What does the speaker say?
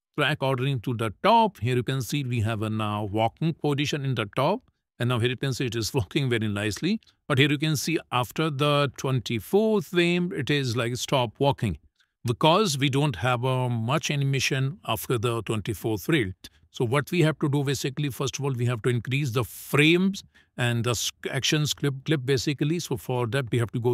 track ordering to the top. Here you can see we have a now walking position in the top. And now here you can see it is working very nicely. But here you can see after the 24th frame, it is like stop walking. Because we don't have much animation after the 24th frame. So what we have to do basically, first of all, we have to increase the frames and the action clip basically. So for that, we have to go